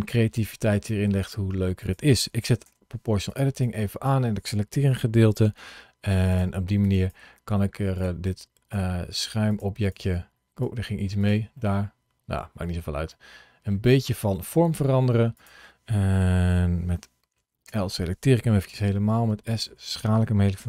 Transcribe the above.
creativiteit hierin legt, hoe leuker het is. Ik zet proportional editing even aan en ik selecteer een gedeelte. En op die manier kan ik er dit schuimobjectje, oh, er ging iets mee, daar, nou, maakt niet zoveel uit. Een beetje van vorm veranderen. En met L selecteer ik hem eventjes helemaal, met S schaal ik hem even